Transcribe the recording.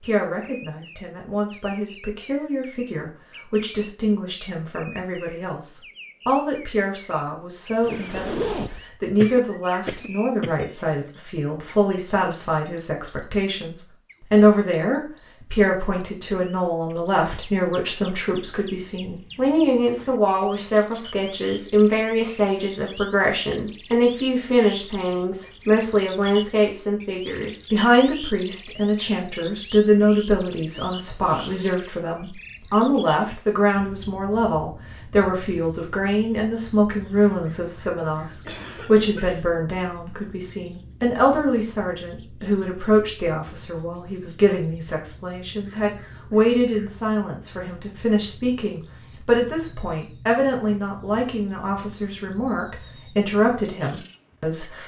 Pierre recognized him at once by his peculiar figure, which distinguished him from everybody else. All that Pierre saw was so indefinite that neither the left nor the right side of the field fully satisfied his expectations. And over there, Pierre pointed to a knoll on the left, near which some troops could be seen. Leaning against the wall were several sketches in various stages of progression, and a few finished paintings, mostly of landscapes and figures. Behind the priest and a chanter stood the notabilities on a spot reserved for them. On the left, the ground was more level. There were fields of grain, and the smoking ruins of Semenovsk, which had been burned down, could be seen. An elderly sergeant, who had approached the officer while he was giving these explanations, had waited in silence for him to finish speaking, but at this point, evidently not liking the officer's remark, interrupted him.